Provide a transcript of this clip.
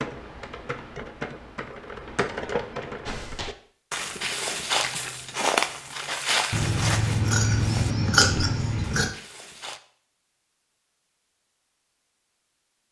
(no speech)